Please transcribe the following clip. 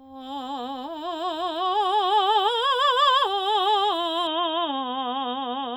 (no speech)